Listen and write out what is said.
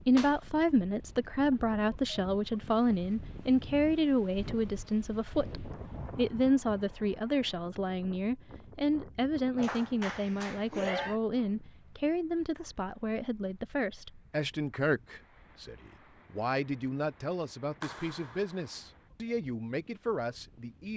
In about 5 minutes the crab brought out the shell which had fallen in, and carried it away to a distance of a foot. It then saw the 3 other shells lying near, and, evidently thinking that they might likewise roll in, carried them to the spot where it had laid the first. "Ashton-Kirk," said he, "why did you not tell us about this piece of business? You make it for us the